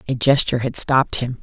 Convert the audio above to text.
A gesture had stopped him.